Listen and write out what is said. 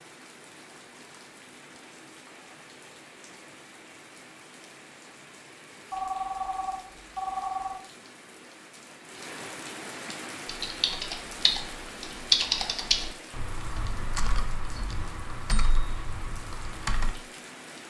(no speech)